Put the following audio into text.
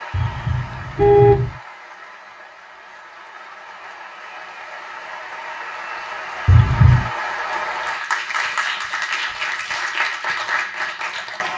(no speech)